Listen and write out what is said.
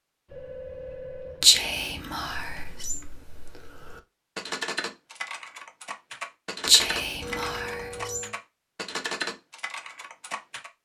J Mars. J Mars.